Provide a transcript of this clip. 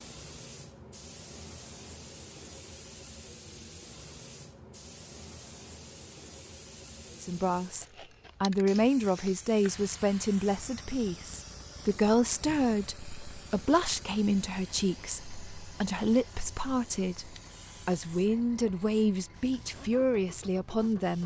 Brass, and the remainder of his days was spent in blessed peace. The girl stirred, a blush came into her cheeks, and her lips parted, as wind and waves beat furiously upon them.